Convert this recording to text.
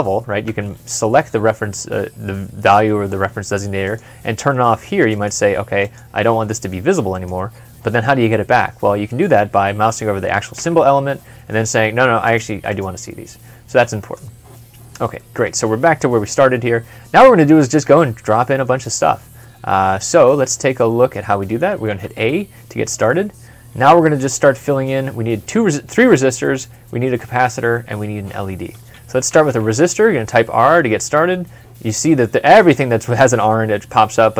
level, right? You can select the reference, the value or the reference designator, and turn it off here. You might say, okay, I don't want this to be visible anymore. But then how do you get it back? Well, you can do that by mousing over the actual symbol element and then saying, no, I do want to see these. So that's important. Okay, great. So we're back to where we started here. Now what we're going to do is just go and drop in a bunch of stuff. So let's take a look at how we do that. We're going to hit A to get started. Now we're going to just start filling in. We need 3 resistors, we need a capacitor, and we need an LED. So let's start with a resistor. You're going to type R to get started. You see that everything that has an R in it pops up,